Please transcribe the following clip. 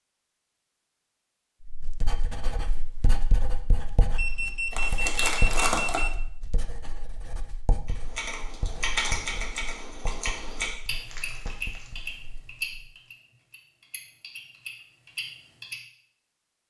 (no speech)